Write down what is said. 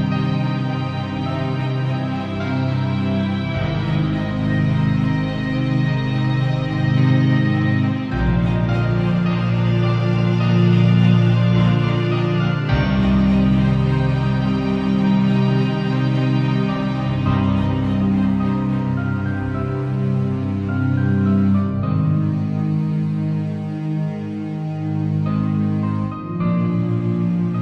(no speech)